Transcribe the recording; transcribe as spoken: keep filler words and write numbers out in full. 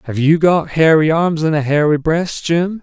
Have you got hairy arms and a hairy breast, Jim?